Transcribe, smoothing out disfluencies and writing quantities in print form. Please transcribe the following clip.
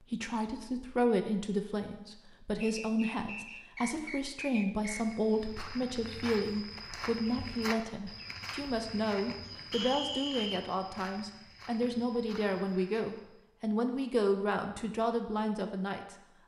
He tried to throw it into the flames, but his own hands, as if restrained by some old primitive feeling, would not let him. You must know, the bells do ring at odd times, and there's nobody there when we go. And when we go round to draw the blinds of a night,